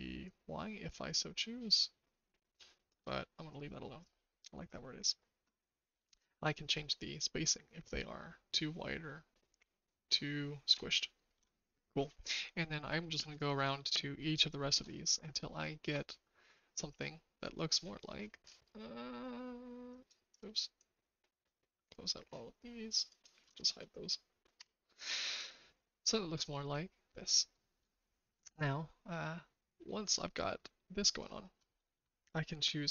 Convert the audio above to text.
be y if I so choose, but I'm going to leave that alone. I like that where it is. I can change the spacing if they are too wide or too squished. Cool. And then I'm just going to go around to each of the rest of these until I get something that looks more like, oops, close out all of these, just hide those. So it looks more like this. Now, once I've got this going on, I can choose